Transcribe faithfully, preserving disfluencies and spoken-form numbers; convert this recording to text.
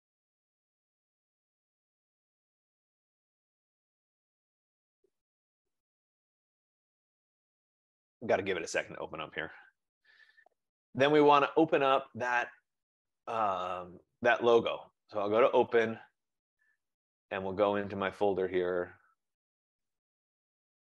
Got to give it a second to open up here. Then we want to open up that, um, that logo. So I'll go to open and we'll go into my folder here.